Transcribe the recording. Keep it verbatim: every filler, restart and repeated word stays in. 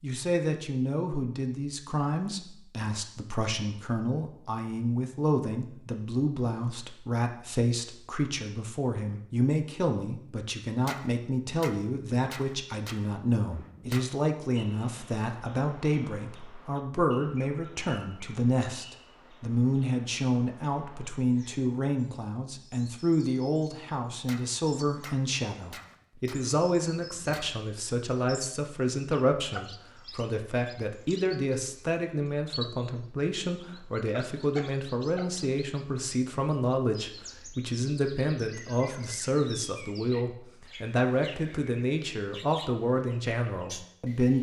You say that you know who did these crimes? Asked the Prussian colonel, eyeing with loathing the blue-bloused, rat-faced creature before him. You may kill me, but you cannot make me tell you that which I do not know. It is likely enough that, about daybreak, our bird may return to the nest. The moon had shone out between two rain clouds and threw the old house into silver and shadow. It is always an exception if such a life suffers interruption, from the fact that either the aesthetic demand for contemplation or the ethical demand for renunciation proceed from a knowledge which is independent of the service of the will and directed to the nature of the world in general.